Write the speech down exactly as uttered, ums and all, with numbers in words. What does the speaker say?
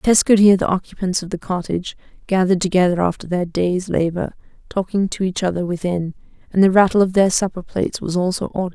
Tess could hear the occupants of the cottage, gathered together after their day's labour, talking to each other within, and the rattle of their supper plates was also audible.